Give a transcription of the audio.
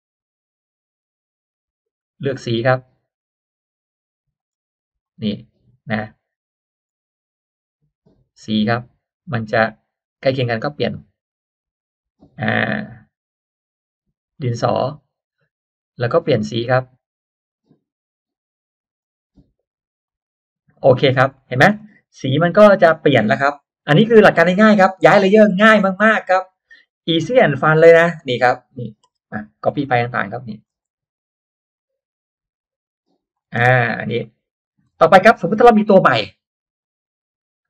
เลือกสีครับนี่นะสีครับมันจะใกล้เคียงกันก็เปลี่ยนดินสอแล้วก็เปลี่ยนสีครับโอเคครับเห็นไหมสีมันก็จะเปลี่ยนแล้วครับอันนี้คือหลักการง่ายๆครับย้ายเลเยอร์ง่ายมากๆครับ easy and fun เลยนะนี่ครับนี่copy ไฟล์ต่างๆครับนี่อันนี้ต่อไปครับสมมติถ้าเรามีตัวใหม่